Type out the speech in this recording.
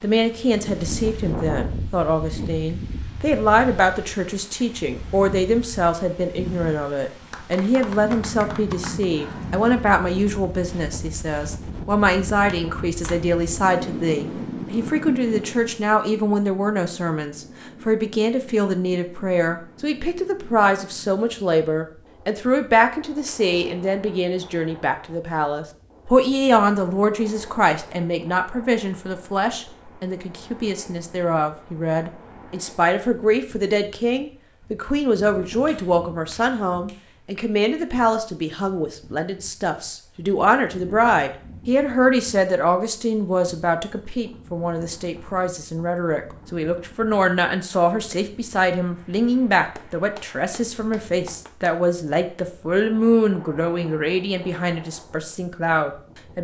The Manichaeans had deceived him then, thought Augustine. They had lied about the Church's teaching, or they themselves had been ignorant of it, and he had let himself be deceived. "I went about my usual business," he says, "while my anxiety increased as I daily sighed to thee." He frequented the church now even when there were no sermons, for he began to feel the need of prayer. So he picked up the prize of so much labour and threw it back into the sea, and then began his journey back to the palace. "Put ye on the Lord Jesus Christ, and make not provision for the flesh and the concupiscence thereof," he read. In spite of her grief for the dead king, the queen was overjoyed to welcome her son home, and commanded the palace to be hung with splendid stuffs, to do honour to the bride. He had heard, he said, that Augustine was about to compete for one of the state prizes in rhetoric, so he looked for Norna and saw her safe beside him, flinging back the wet tresses from her face, that was like the full moon glowing radiant behind a dispersing cloud.